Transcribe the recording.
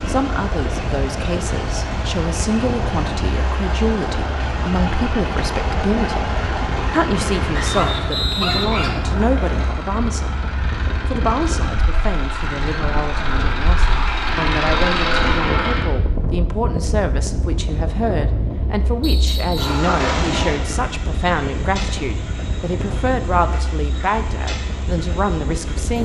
Some others of those cases show a singular quantity of credulity among people of respectability. Can't you see for yourself that it can belong to nobody but the Barmecides? For the Barmecides were famed for their liberality and generosity, and that I rendered to young people the important service of which you have heard, and for which, as you know, he showed such profound ingratitude that he preferred rather to leave Baghdad than to run the risk of seeing